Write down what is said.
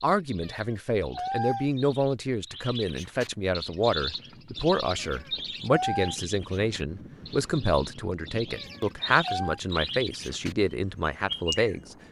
Argument having failed, and there being no volunteers to come in and fetch me out of the water, the poor usher, much against his inclination, was compelled to undertake it. Look half as much in my face as she did into my hatful of eggs,